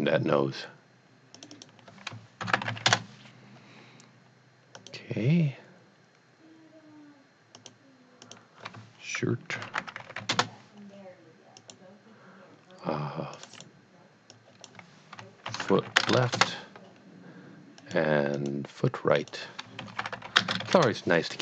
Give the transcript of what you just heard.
that nose. Okay. Shirt. Foot left and foot right. It's always nice to